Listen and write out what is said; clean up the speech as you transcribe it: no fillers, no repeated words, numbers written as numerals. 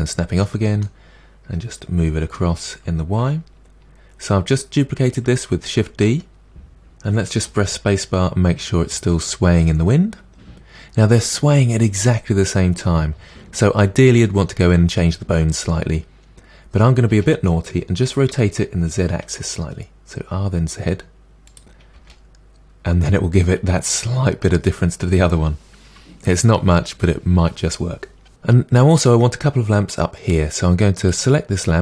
and snapping off again, and just move it across in the Y. So I've just duplicated this with Shift D, and let's just press spacebar and make sure it's still swaying in the wind. Now they're swaying at exactly the same time, so ideally you'd want to go in and change the bones slightly. But I'm going to be a bit naughty and just rotate it in the Z axis slightly. So R then Z, and then it will give it that slight bit of difference to the other one. It's not much, but it might just work. And now also I want a couple of lamps up here, so I'm going to select this lamp